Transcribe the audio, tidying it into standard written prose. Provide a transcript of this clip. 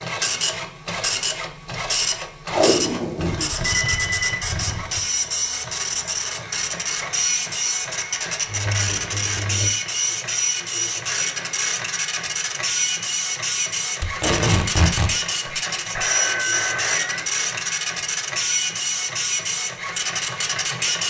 (no speech)